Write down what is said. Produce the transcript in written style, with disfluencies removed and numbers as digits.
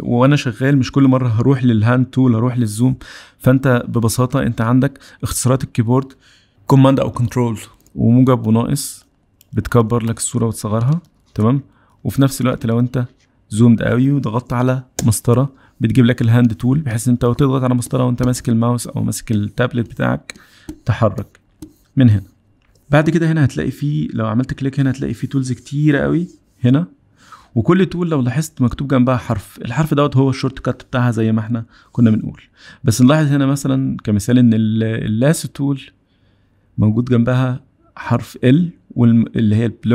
وانا شغال مش كل مره هروح للهاند تول هروح للزوم. فانت ببساطه انت عندك اختصارات الكيبورد كوماند او كنترول وموجب وناقص بتكبر لك الصوره وتصغرها تمام. وفي نفس الوقت لو انت زومد قوي وضغطت على مسطره بتجيب لك الهاند تول بحيث انت وتضغط على مسطره وانت ماسك الماوس او ماسك التابلت بتاعك تحرك من هنا. بعد كده هنا هتلاقي فيه لو عملت كليك هنا هتلاقي فيه تولز كتيره قوي هنا، وكل تول لو لاحظت مكتوب جنبها حرف. الحرف دوت هو الشورت كات بتاعها زي ما احنا كنا بنقول. بس نلاحظ هنا مثلا كمثال ان اللاسو تول موجود جنبها حرف ال واللي هي